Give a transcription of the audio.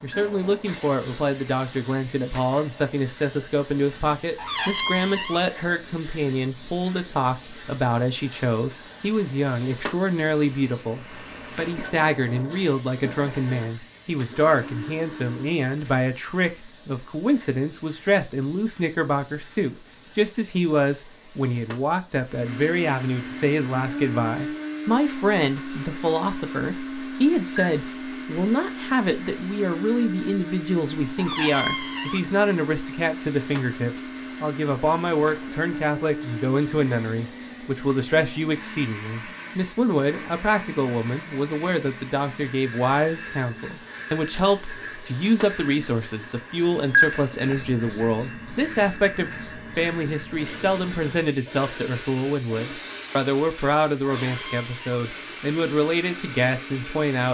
"You're certainly looking for it," replied the doctor, glancing at Paul and stuffing his stethoscope into his pocket. Miss Grammont let her companion pull to talk about as she chose. He was young, extraordinarily beautiful, but he staggered and reeled like a drunken man. He was dark and handsome, and, by a trick of coincidence, was dressed in loose knickerbocker suit, just as he was when he had walked up that very avenue to say his last goodbye. My friend, the philosopher, he had said, "We'll not have it that we are really the individuals we think we are." If he's not an aristocrat to the fingertips, I'll give up all my work, turn Catholic, and go into a nunnery, which will distress you exceedingly. Miss Winwood, a practical woman, was aware that the doctor gave wise counsel, and which helped to use up the resources, the fuel and surplus energy of the world. This aspect of family history seldom presented itself to Ursula Winwood. Rather, we're proud of the romantic episode, and would relate it to guests and point out